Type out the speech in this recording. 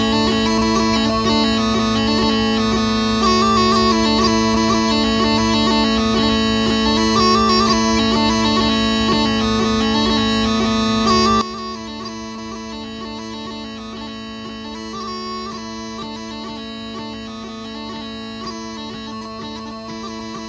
(no speech)